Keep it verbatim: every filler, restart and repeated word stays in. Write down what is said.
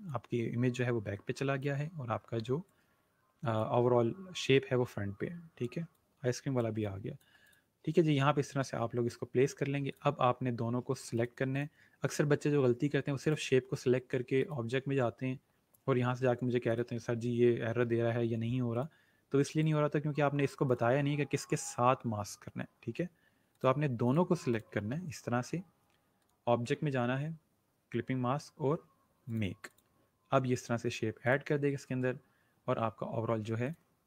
आपकी इमेज जो है वो बैक पे चला गया है और आपका जो ओवरऑल शेप है वो फ्रंट पे है। ठीक है, आइसक्रीम वाला भी आ गया। ठीक है जी, यहाँ पे इस तरह से आप लोग इसको प्लेस कर लेंगे। अब आपने दोनों को सिलेक्ट करना है। अक्सर बच्चे जो गलती करते हैं वो सिर्फ शेप को सिलेक्ट करके ऑब्जेक्ट में जाते हैं और यहाँ से जाके मुझे कह रहे होते हैं सर जी ये एरर दे रहा है, ये नहीं हो रहा। तो इसलिए नहीं हो रहा था क्योंकि आपने इसको बताया नहीं कि किसके साथ मास्क करना है। ठीक है, तो आपने दोनों को सिलेक्ट करना है। इस तरह से ऑब्जेक्ट में जाना है, क्लिपिंग मास्क और मेक। अब ये इस तरह से शेप ऐड कर देगा इसके अंदर और आपका ओवरऑल जो है